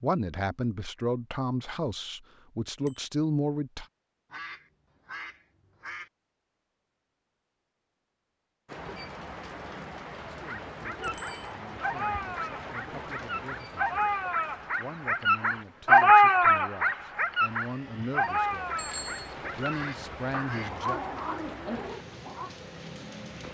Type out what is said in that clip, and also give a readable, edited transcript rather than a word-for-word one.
One that happened bestrode Tom's house, which looked still more retired. One recommending a 2 or 6 penny watch, and one a nervous dog. Brennan sprang his jack.